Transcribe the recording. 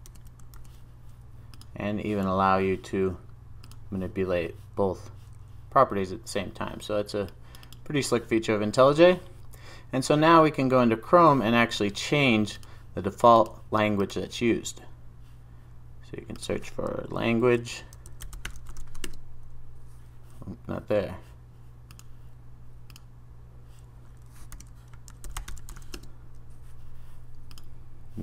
and even allow you to manipulate both properties at the same time. So that's a pretty slick feature of IntelliJ. And so now we can go into Chrome and actually change the default language that's used. So you can search for language. Oh, not there.